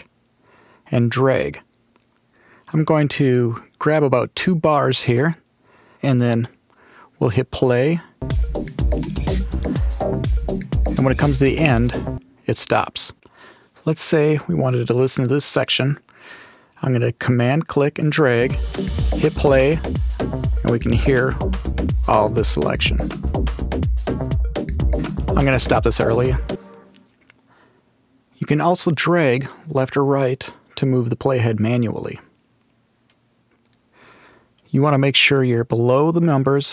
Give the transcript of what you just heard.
and drag. I'm going to grab about 2 bars here, and then we'll hit play. And when it comes to the end, it stops. Let's say we wanted to listen to this section. I'm going to command click and drag, hit play, and we can hear all of the selection. I'm going to stop this early. You can also drag left or right to move the playhead manually. You want to make sure you're below the numbers